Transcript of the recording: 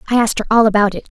I asked her all about it.